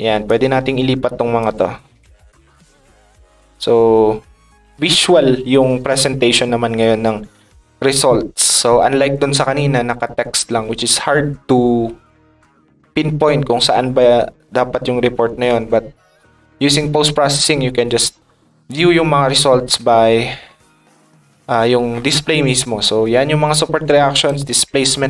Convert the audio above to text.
Yan, pwede nating ilipat tong mga to. So, visual yung presentation naman ngayon ng results. So, unlike dun sa kanina, naka-text lang, which is hard to pinpoint kung saan ba dapat yung report na yun. But using post-processing, you can just view yung mga results by yung display mismo. So, yan yung mga support reactions, displacement